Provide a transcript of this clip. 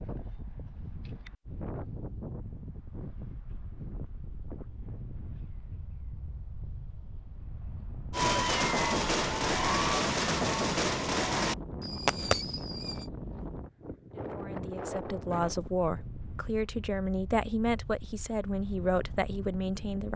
Accepted laws of war. Clear to Germany that he meant what he said when he wrote that he would maintain the